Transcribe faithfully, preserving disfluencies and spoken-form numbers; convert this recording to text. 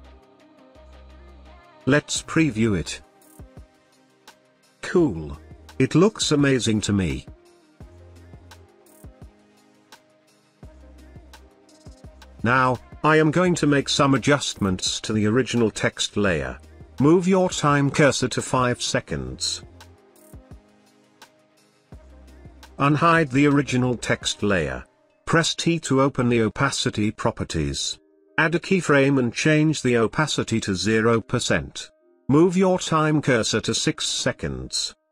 Let's preview it. Cool. It looks amazing to me. Now, I am going to make some adjustments to the original text layer. Move your time cursor to five seconds. Unhide the original text layer. Press T to open the opacity properties. Add a keyframe and change the opacity to zero percent. Move your time cursor to six seconds.